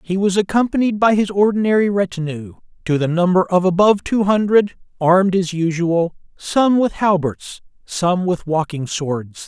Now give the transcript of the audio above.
he was accompanied by his ordinary retinue, to the number of above 200, armed as usual, some with halberts, some with walking swords.